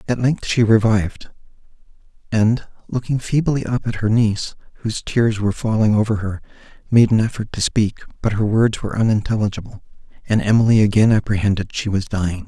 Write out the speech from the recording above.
At length she revived, and, looking feebly up at her niece, whose tears were falling over her, made an effort to speak, but her words were unintelligible, and Emily again apprehended she was dying.